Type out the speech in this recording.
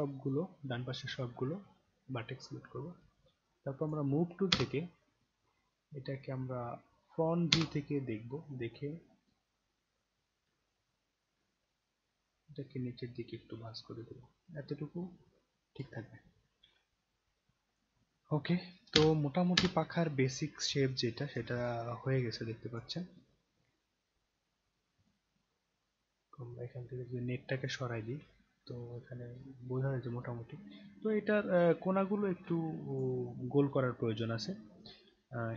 সবগুলো ডান পাশে সবগুলো ভার্টেক্স সিলেক্ট করব। তারপর আমরা মুভ টুল থেকে এটাকে আমরা ফ্রন্ট ভিউ থেকে দেখব, দেখে এটাকে নিচের দিকে একটু ভাঁজ করে দেব, এতটুকু ঠিক থাকবে। ওকে, তো মোটামুটি পাখার বেসিক শেপ যেটা সেটা হয়ে গেছে দেখতে পাচ্ছেন। আমরা এখান থেকে যে নেটটাকে সরাই দিই তো এখানে বোঝা যায় যে মোটামুটি। তো এটার কোনাগুলো একটু গোল করার প্রয়োজন আছে।